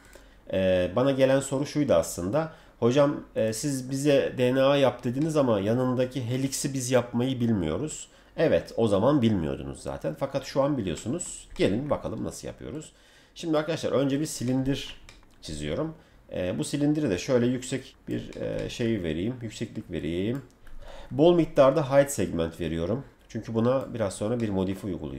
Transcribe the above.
Bana gelen soru şuydu aslında. Hocam siz bize DNA yap dediniz ama yanındaki helix'i biz yapmayı bilmiyoruz. Evet, o zaman bilmiyordunuz zaten. Fakat şu an biliyorsunuz. Gelin bakalım nasıl yapıyoruz. Şimdi arkadaşlar önce bir silindir çiziyorum. Bu silindiri de şöyle yüksek bir yükseklik vereyim. Bol miktarda height segment veriyorum. Çünkü buna biraz sonra bir modifi uygulayacağım.